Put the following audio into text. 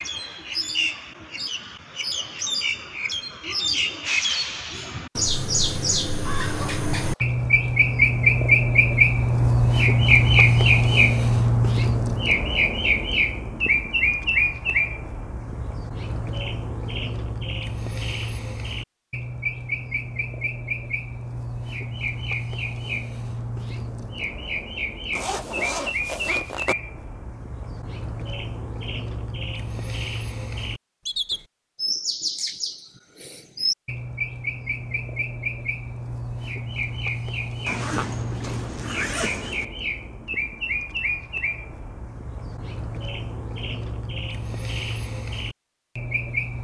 (no speech)